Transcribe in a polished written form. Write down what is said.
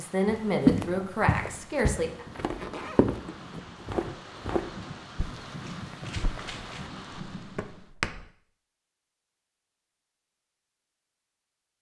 then admitted through a crack, scarcely